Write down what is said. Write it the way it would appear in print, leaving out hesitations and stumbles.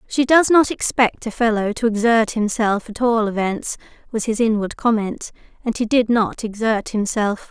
"She does not expect a fellow to exert himself at all events," was his inward comment, and he did not exert himself.